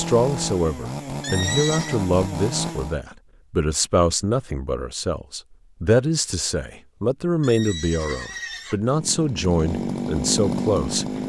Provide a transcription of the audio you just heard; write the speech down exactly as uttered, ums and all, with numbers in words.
strong soever, and hereafter love this or that, but espouse nothing but ourselves. That is to say, let the remainder be our own, but not so joined and so close